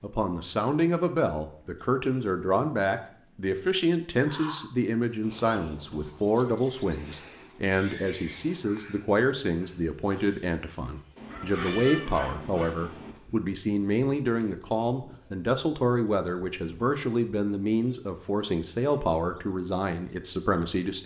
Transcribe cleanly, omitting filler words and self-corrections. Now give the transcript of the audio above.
Upon the sounding of a bell, the curtains are drawn back, the officiant tenses the image in silence with 4 double swings, and as he ceases the choir sings the appointed antiphon. The wave power, however, would be seen mainly during the calm and desultory weather which has virtually been the means of forcing sail power to resign its supremacy to steam.